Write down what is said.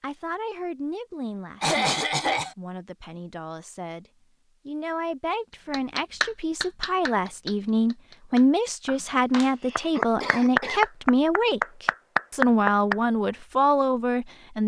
I thought I heard nibbling last night, one of the penny dolls said. You know, I begged for an extra piece of pie last evening when Mistress had me at the table and it kept me awake. Once in a while, one would fall over and